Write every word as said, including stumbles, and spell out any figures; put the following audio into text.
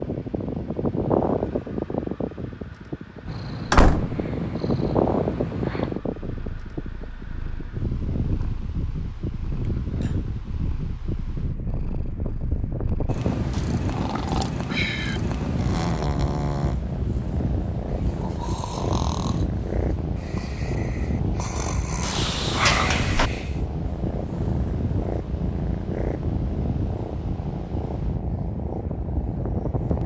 (no speech)